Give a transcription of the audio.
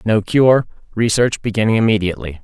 No cure, research beginning immediately.